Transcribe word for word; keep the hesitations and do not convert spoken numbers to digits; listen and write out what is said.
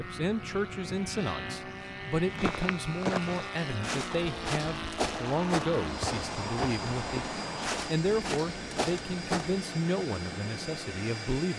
and churches and synods, but it becomes more and more evident that they have long ago ceased to believe in what they teach, and therefore they can convince no one of the necessity of believing